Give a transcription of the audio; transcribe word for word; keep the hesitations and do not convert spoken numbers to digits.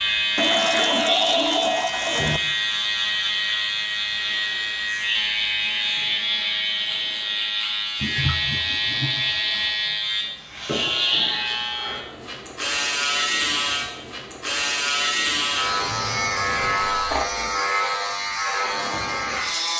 (no speech)